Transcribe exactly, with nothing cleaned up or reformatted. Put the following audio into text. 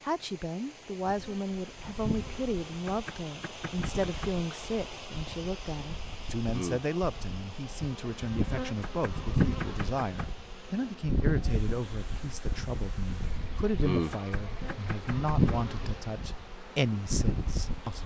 Had she been, the wise woman would have only pitied and loved her, instead of feeling sick when she looked at her. The two men mm. said they loved him, and he seemed to return the affection of both with equal desire. Then I became irritated over a piece that troubled me, put it in mm. the fire, and have not wanted to touch any since.